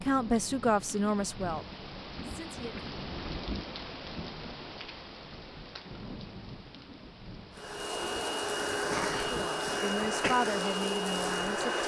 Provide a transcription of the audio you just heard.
Count Besugov's enormous wealth. Since he had... when his father had made an allowance of